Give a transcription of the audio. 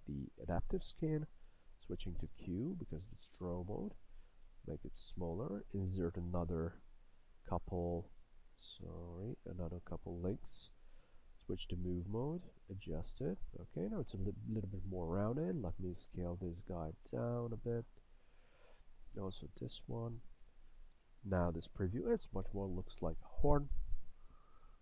the adaptive skin, switching to Q because it's draw mode, make it smaller, insert another couple links, switch to move mode, adjust it. Okay, now it's a little bit more rounded. Let me scale this guy down a bit, also this one. Now this preview, it's much more looks like a horn.